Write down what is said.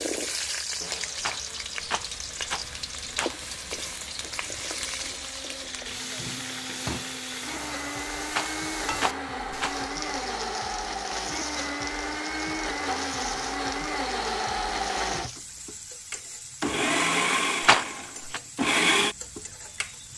(no speech)